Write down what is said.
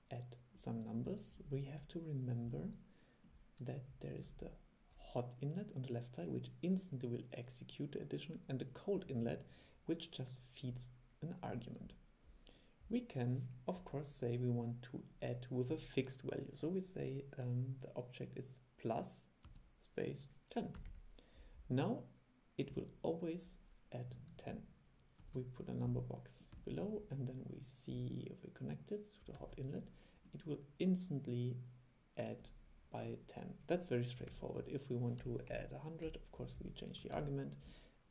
add some numbers, we have to remember that there is the hot inlet on the left side, which instantly will execute the addition, and the cold inlet, which just feeds an argument. We can, of course, say we want to add with a fixed value. So we say the object is plus space 10. Now it will always add 10. We put a number box below, and then we see if we connect it to the hot inlet, it will instantly add by 10. That's very straightforward. If we want to add 100, of course we change the argument,